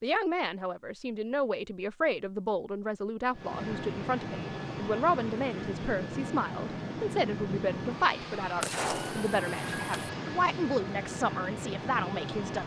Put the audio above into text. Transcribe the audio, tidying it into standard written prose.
The young man, however, seemed in no way to be afraid of the bold and resolute outlaw who stood in front of him, and when Robin demanded his purse, he smiled, and said it would be better to fight for that article, and the better man should have it. White and blue next summer and see if that'll make his done